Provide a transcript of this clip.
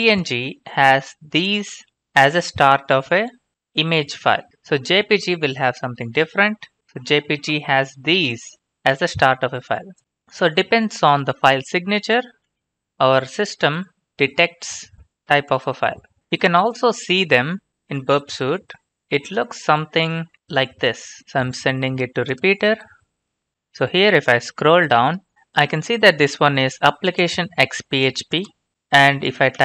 PNG has these as a start of a image file. So JPG will have something different. So JPG has these as the start of a file. So it depends on the file signature, our system detects type of a file. You can also see them in Burp Suite. It looks something like this. So I'm sending it to repeater. So here if I scroll down, I can see that this one is application XPHP, and if I type